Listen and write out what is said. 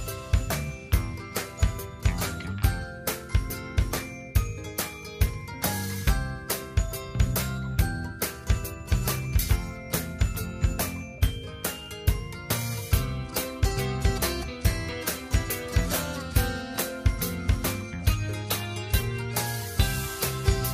(no speech)